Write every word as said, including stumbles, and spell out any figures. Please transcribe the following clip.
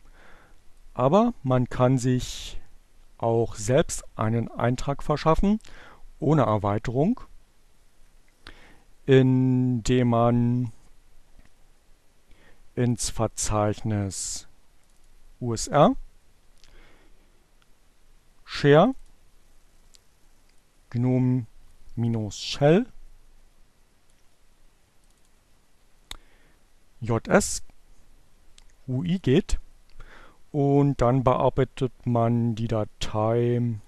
Aber man kann sich auch selbst einen Eintrag verschaffen, ohne Erweiterung, indem man ins Verzeichnis U S R, Share, Gnome-Shell, J S, U I geht und dann bearbeitet man die Datei